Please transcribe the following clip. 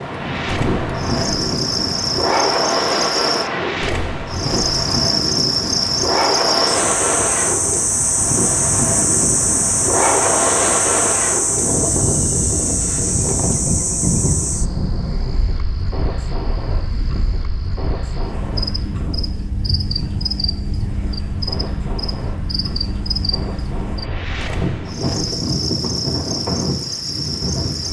(no speech)